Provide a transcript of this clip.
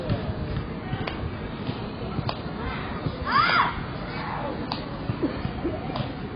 (no speech)